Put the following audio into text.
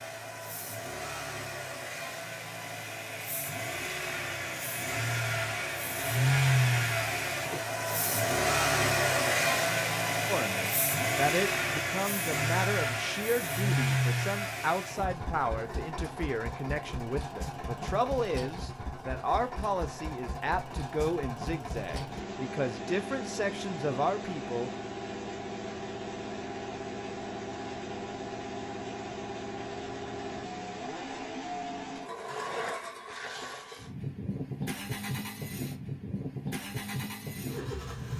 That it becomes a matter of sheer duty for some outside power to interfere in connection with them. The trouble is that our policy is apt to go in zigzag because different sections of our people